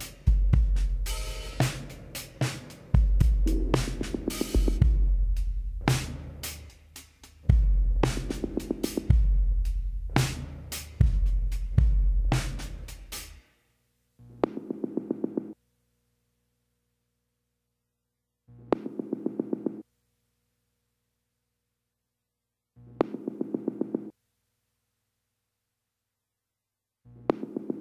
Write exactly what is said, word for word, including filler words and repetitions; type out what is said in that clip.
(no speech)